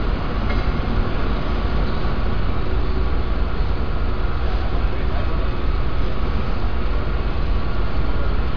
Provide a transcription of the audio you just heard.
(no speech)